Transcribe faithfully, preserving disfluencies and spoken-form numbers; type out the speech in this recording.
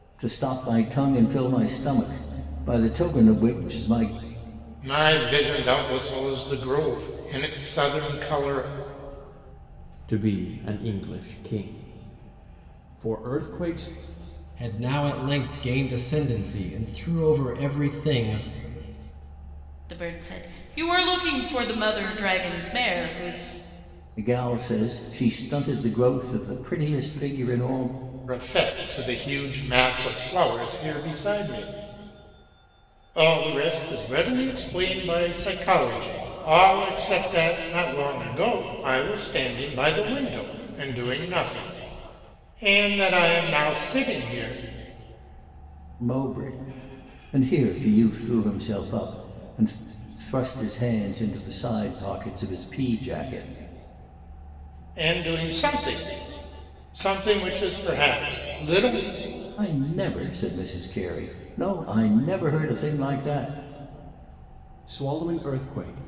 to stop my tongue and fill my stomach, by the token of which is my... My vision doubtless owes the grove, in its southern color, to be an English king. For earthquakes had now at length gained ascendancy and threw over everything. The bird said, "You are looking for the mother dragon's mare, who is..." The gal says she stunted the growth of the prettiest figure in all, effect to the huge mass of flowers here beside me. All the rest is readily explained by psychology, all except that not long ago I was standing by the window and doing nothing, and that I am now sitting here. Mowbray. And here the youth drew himself up and th thrust his hands into the side pockets of his pea jacket. And doing something. Something which is perhaps little... I never, said Missus Carey. No, I never heard a thing like that. Swallowing earthquake